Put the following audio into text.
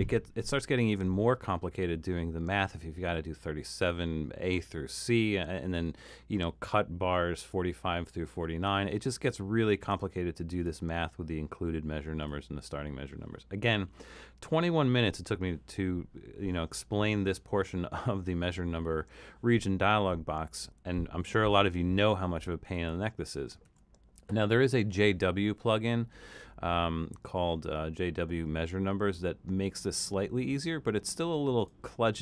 it starts getting even more complicated doing the math if you've got to do 37A through C and then, you know, cut bars 45 through 49. It just gets really complicated to do this math with the included measure numbers and the starting measure numbers. Again, 21 minutes it took me to, you know, explain this portion of the measure number region dialog box, and I'm sure a lot of you know how much of a pain in the neck this is. Now, there is a JW plugin called JW Measure Numbers that makes this slightly easier, but it's still a little kludgy